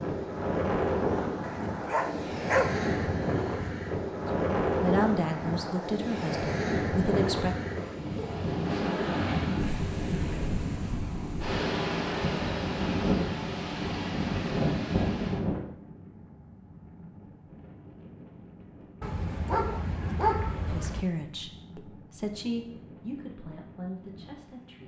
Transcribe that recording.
Madame Danvers looked at her husband with an expression of his carriage. Said she, "You could plant one of the chestnut trees